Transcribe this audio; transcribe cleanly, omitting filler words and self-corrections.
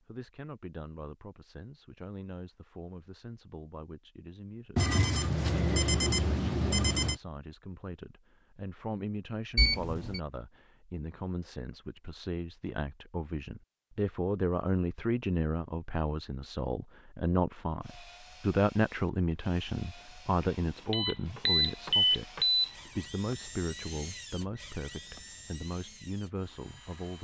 For this cannot be done by the proper sense, which only knows the form of the sensible by which it is immuted. The sight is completed, and from immutation follows another, in the common sense, which perceives the act of vision. Therefore there are only 3 genera of powers in the soul, and not 5, without natural immutation, either in its organ or in its object, is the most spiritual, the most perfect, and the most universal of all